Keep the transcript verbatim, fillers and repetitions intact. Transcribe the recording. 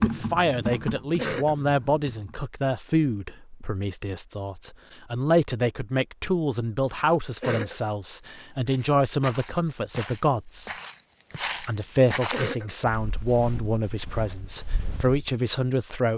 With fire they could at least warm their bodies and cook their food, Prometheus thought, and later they could make tools and build houses for themselves and enjoy some of the comforts of the gods. And a fearful hissing sound warned one of his presence, for each of his hundred throats